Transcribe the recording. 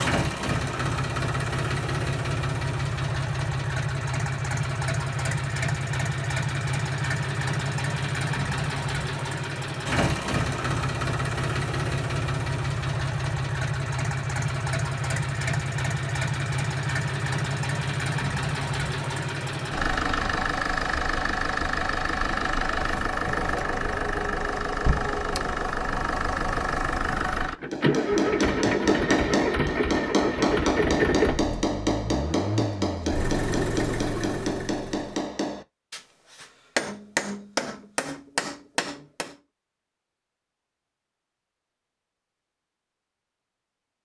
(no speech)